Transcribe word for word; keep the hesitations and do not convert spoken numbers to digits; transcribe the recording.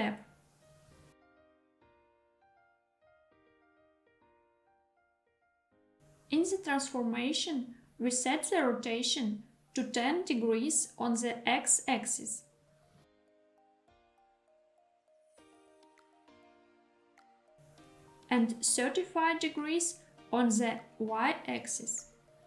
step. In the transformation, we set the rotation to ten degrees on the x-axis. And thirty-five degrees on the y-axis.